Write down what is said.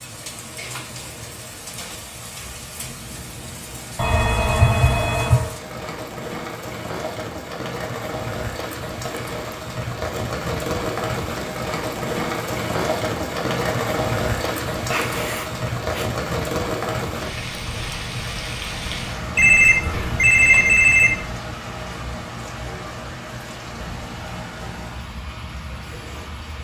(no speech)